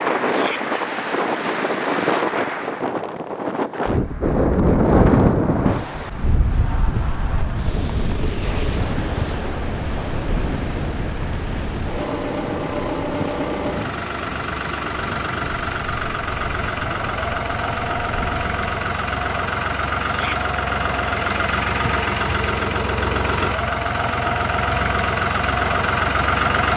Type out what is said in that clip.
(no speech)